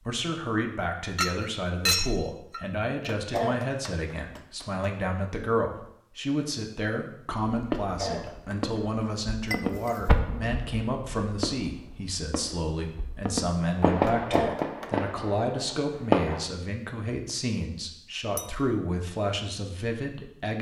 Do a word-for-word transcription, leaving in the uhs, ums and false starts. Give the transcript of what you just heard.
Mercer hurried back to the other side of the pool, and I adjusted my headset again, smiling down at the girl. She would sit there, calm and placid, until one of us entered the water. Men came up from the sea, he said slowly, and some men went back to it. Then a kaleidoscope maze of inchoate scenes shot through with flashes of vivid, agony.